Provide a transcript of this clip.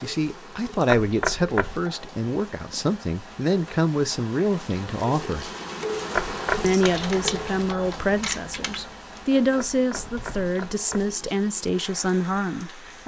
You see, I thought I would get settled first and work out something, and then come with some real thing to offer. Many of his ephemeral predecessors, Theodosius III dismissed Anastasius unharmed,